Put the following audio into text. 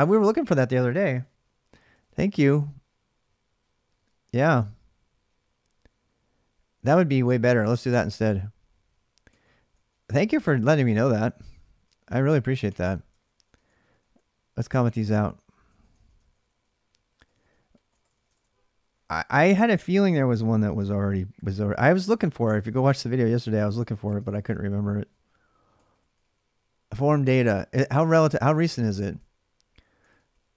We were looking for that the other day. Thank you. Yeah. That would be way better. Let's do that instead. Thank you for letting me know that. I really appreciate that. Let's comment these out. I had a feeling there was one that was already I was looking for it. If you go watch the video yesterday, I was looking for it, but I couldn't remember it. Form data. How recent is it?